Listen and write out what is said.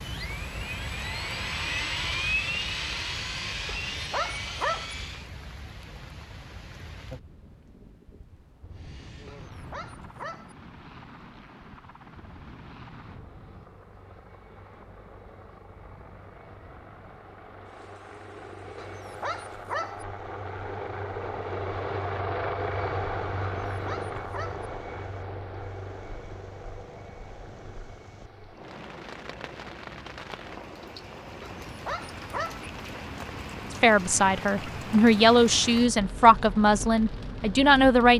Fair beside her, in her yellow shoes and frock of muslin. I do not know the right